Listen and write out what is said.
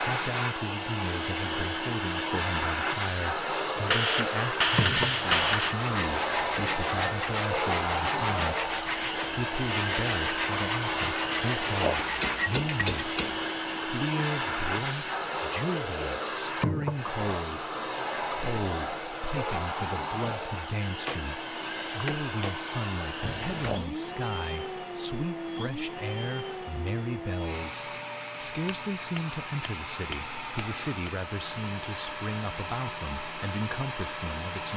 After I included the maid that had been waiting for him by the fire, and when she asked him simply which news, he forgot until after a long silence. He appeared embarrassed by the answer. He called, clear, bright, jovial, stirring cold, piping for the blood to dance to, golden sunlight, heavenly sky, sweet fresh air, merry bells, scarcely seemed to enter the city, for the city rather seemed to spring up about them and encompass them with its